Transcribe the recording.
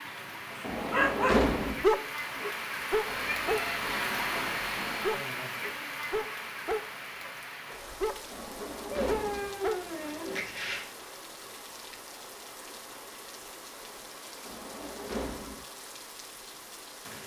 (no speech)